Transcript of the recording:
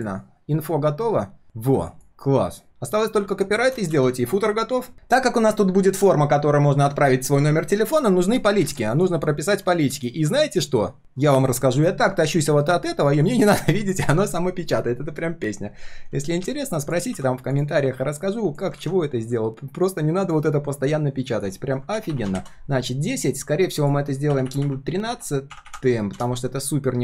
Инфо готово? Во, класс. Осталось только копирайты сделать, и футер готов. Так как у нас тут будет форма, которой можно отправить свой номер телефона, нужны политики, а нужно прописать политики. И знаете что? Я вам расскажу, я так тащусь вот от этого, и мне не надо видеть, оно само печатает. Это прям песня. Если интересно, спросите там в комментариях, расскажу, как, чего это сделал. Просто не надо вот это постоянно печатать. Прям офигенно. Значит, 10, скорее всего мы это сделаем каким-нибудь 13-м, потому что это супер не